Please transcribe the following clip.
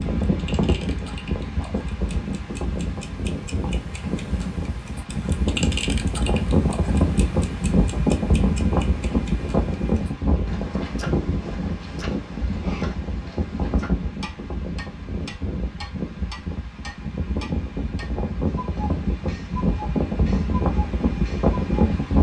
(no speech)